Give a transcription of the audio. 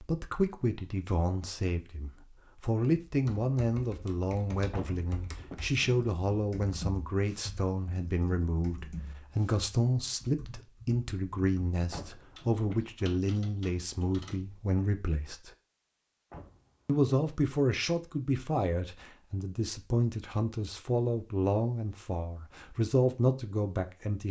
But the quick-witted Yvonne saved him, for lifting one end of the long web of linen, she showed a hollow when some great stone had been removed, and Gaston slipped into the green nest, over which the linen lay smoothly when replaced. He was off before a shot could be fired, and the disappointed hunters followed long and far, resolved not to go back empty-handed.